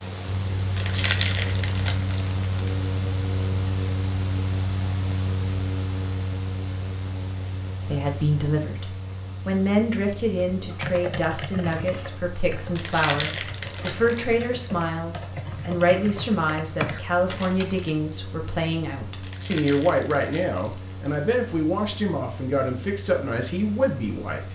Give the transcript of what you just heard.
They had been delivered. When men drifted in to trade dust and nuggets for picks and flour, the fur traders smiled and rightly surmised that the California diggings were playing out. You're white right now, and I bet if we washed him off and got him fixed up nice, he would be white.